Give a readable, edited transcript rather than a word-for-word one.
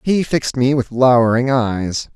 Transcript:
He fixed me with lowering eyes.